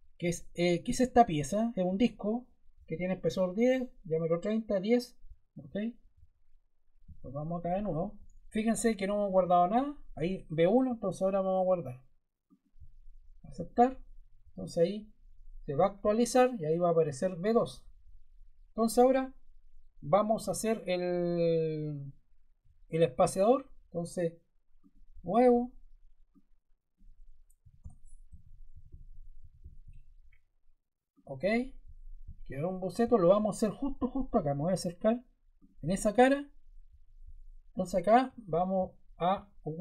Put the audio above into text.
¿Qué es esta pieza? Es un disco que tiene espesor 10, diámetro 30, 10. ¿Ok? Pues vamos acá de nuevo. Fíjense que no hemos guardado nada. Ahí B1, entonces ahora vamos a guardar. Aceptar. Entonces ahí se va a actualizar y ahí va a aparecer B2. Entonces ahora vamos a hacer el espaciador. Entonces, nuevo. Ok. Quedó un boceto. Lo vamos a hacer justo acá. Me voy a acercar en esa cara. Entonces acá vamos a